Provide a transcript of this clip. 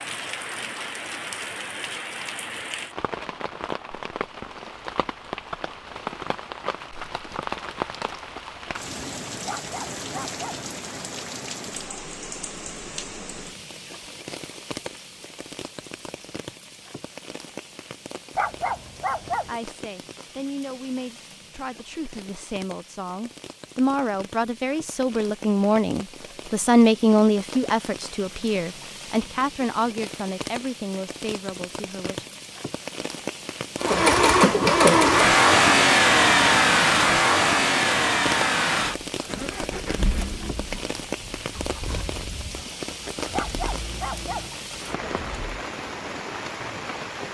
I say, then you know we may try the truth of this same old song. The morrow brought a very sober-looking morning, the sun making only a few efforts to appear, and Catherine augured from it everything most favorable to her wishes.